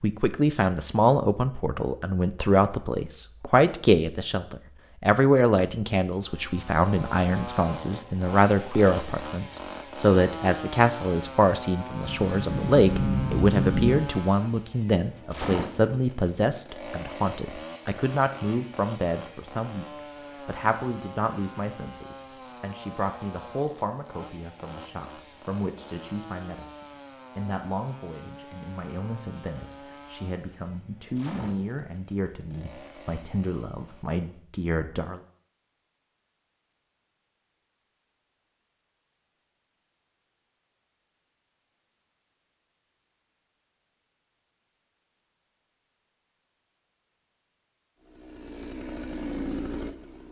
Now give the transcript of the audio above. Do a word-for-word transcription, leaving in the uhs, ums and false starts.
We quickly found a small open portal and went throughout the place, quite gay at the shelter, everywhere lighting candles which we found in iron sconces in the rather queer apartments, so that, as the castle is far seen from the shores of the lake, it would have appeared to one looking thence a place suddenly possessed and haunted. I could not move from bed for some weeks, but happily did not lose my senses, and she brought me the whole pharmacopoeia from the shops, from which to choose my medicine. In that long voyage, and in my illness at Venice, she had become too near and dear to me, my tender love, my dear darling.